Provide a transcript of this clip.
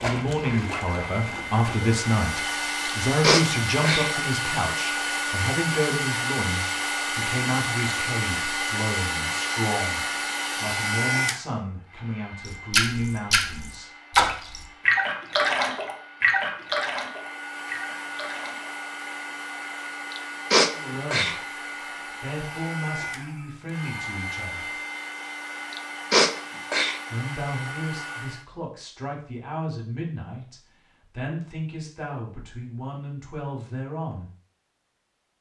In the morning, however, after this night, Zarathustra jumped up from his couch, and having girded his loins, he came out of his cave, glowing and strong, like a morning sun coming out of gleaming mountains. Lo, therefore must we be friendly to each other. When thou hearest this clock strike the hours at midnight, then thinkest thou between 1 and 12 thereon.